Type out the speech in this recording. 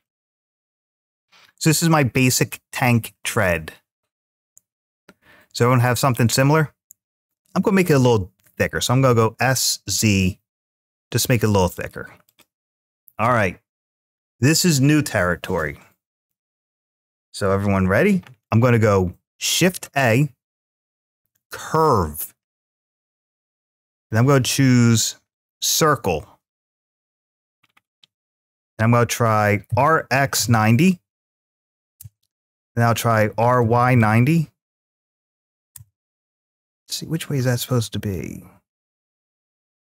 So this is my basic tank tread. So everyone have something similar? I'm going to make it a little thicker. So I'm going to go SZ, just make it a little thicker. All right. This is new territory. So everyone ready? I'm going to go Shift A, curve. And I'm going to choose circle. And I'm going to try RX90. And I'll try RY90. Let's see, which way is that supposed to be?